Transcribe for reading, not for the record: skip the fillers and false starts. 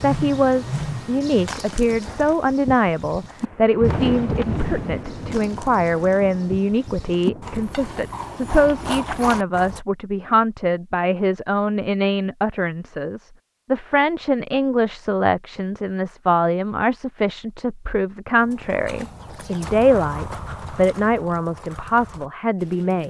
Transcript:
That he was unique appeared so undeniable that it was deemed impertinent to inquire wherein the uniquity consisted. Suppose each one of us were to be haunted by his own inane utterances. The French and English selections in this volume are sufficient to prove the contrary. In daylight, but at night were almost impossible, had to be made.